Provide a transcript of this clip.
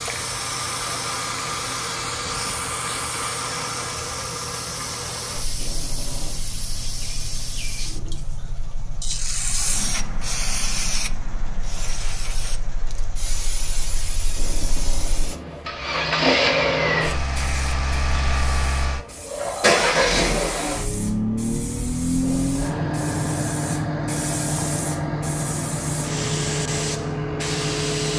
(no speech)